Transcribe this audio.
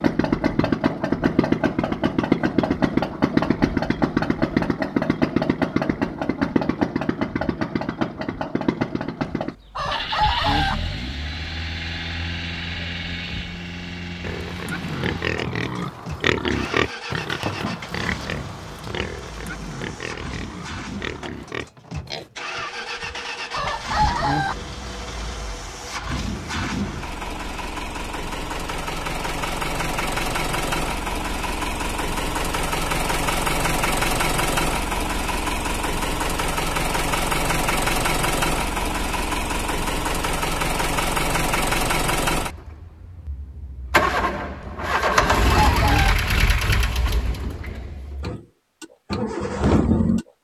(no speech)